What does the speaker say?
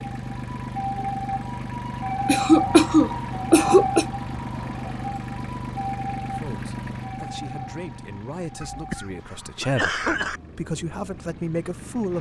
That she had draped in riotous luxury across the chair, because you haven't let me make a fool of